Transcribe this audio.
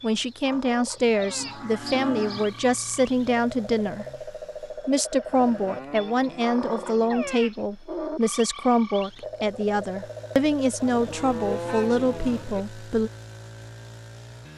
When she came downstairs, the family were just sitting down to dinner. Mr. Kronborg at one end of the long table, Mrs. Kronborg at the other. Living is no trouble for little people.